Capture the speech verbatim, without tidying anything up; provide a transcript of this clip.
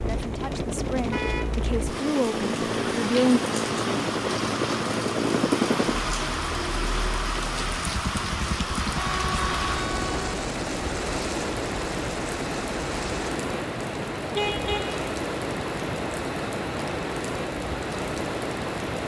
As we touched the spring, the case flew open, revealing